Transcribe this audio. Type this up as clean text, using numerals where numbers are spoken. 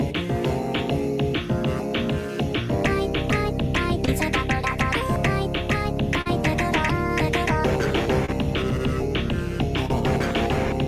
(no speech)